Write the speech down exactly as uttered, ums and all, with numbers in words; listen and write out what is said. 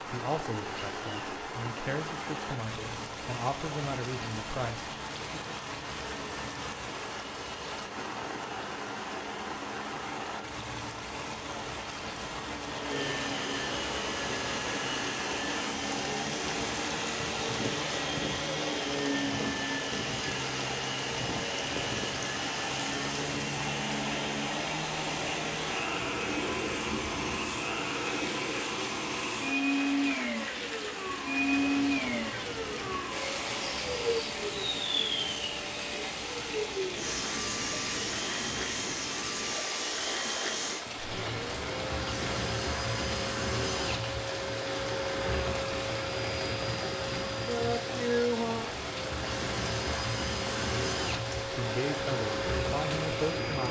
He also rejects them, and he tears the sticks from under them, and offers them at a reasonable price. To engage others, calling him a close commodity.